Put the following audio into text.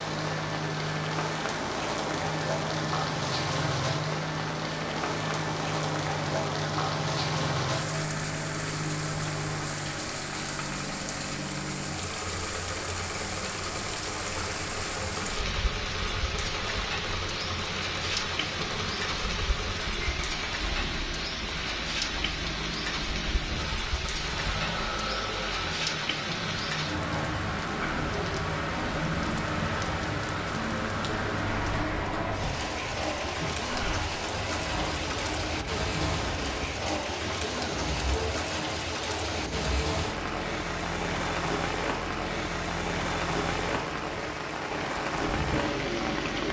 (no speech)